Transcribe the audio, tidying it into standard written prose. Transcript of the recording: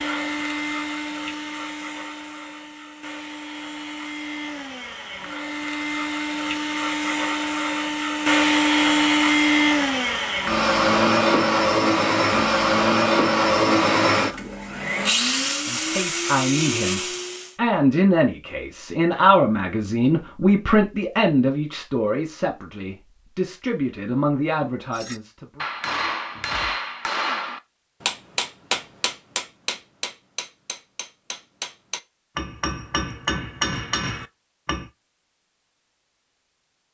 I need him. And in any case, in our magazine, we print the end of each story separately, distributed among the advertisements to...